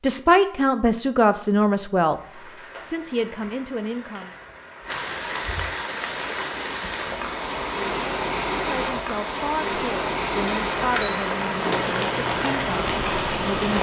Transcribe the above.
Despite Count Besugov's enormous wealth, since he had come into an income, himself far poor than his father had